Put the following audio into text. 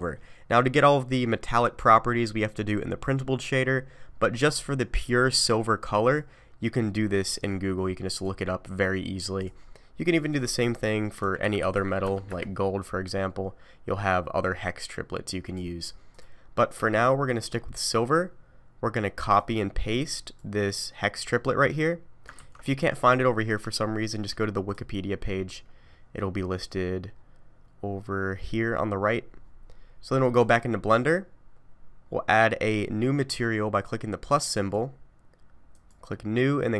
Now to get all of the metallic properties we have to do in the principled shader, but just for the pure silver color you can do this in Google. You can just look it up very easily. You can even do the same thing for any other metal like gold, for example. You'll have other hex triplets you can use. But for now we're going to stick with silver. We're going to copy and paste this hex triplet right here. If you can't find it over here for some reason, just go to the Wikipedia page. It'll be listed over here on the right. So then we'll go back into Blender. We'll add a new material by clicking the plus symbol. Click new and then